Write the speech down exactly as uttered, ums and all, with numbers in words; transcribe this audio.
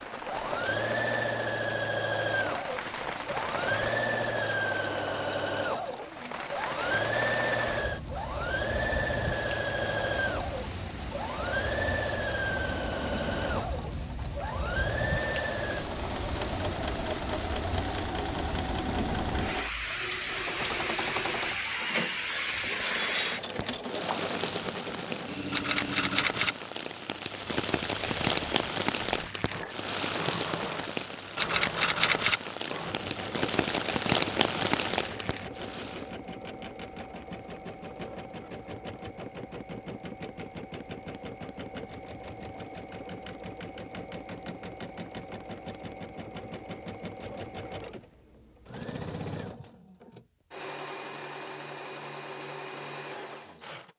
(no speech)